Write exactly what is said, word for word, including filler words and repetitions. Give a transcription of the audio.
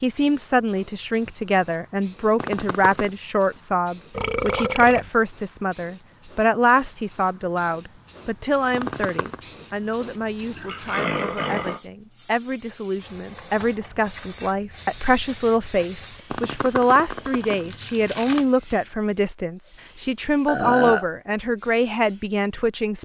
He seemed suddenly to shrink together, and broke into rapid, short sobs, which he tried at first to smother, but at last he sobbed aloud. "But till I am thirty, I know that my youth will triumph over everything, every disillusionment, every disgust with life." That precious little face, which for the last three days she had only looked at from a distance, she trembled all over, and her grey head began twitching